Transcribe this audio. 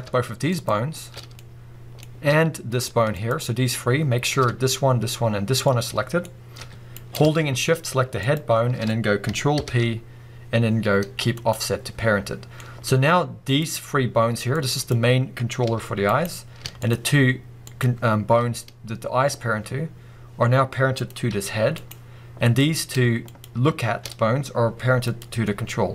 both of these bones and this bone here. So these three, make sure this one, and this one are selected. Holding and shift, select the head bone and then go Control P and then go keep offset to parent it. So now these three bones here, this is the main controller for the eyes, and the two bones that the eyes parent to are now parented to this head, and these two look at bones are parented to the control.